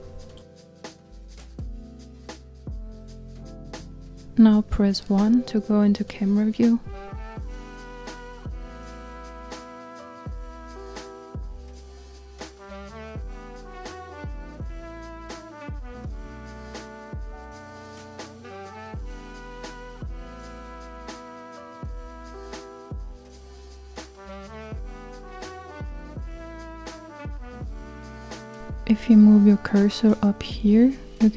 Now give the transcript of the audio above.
Now press 1 to go into camera view. If you move your cursor up here, you